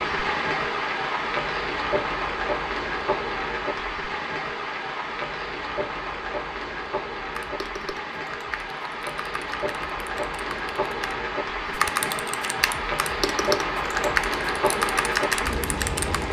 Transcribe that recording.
(no speech)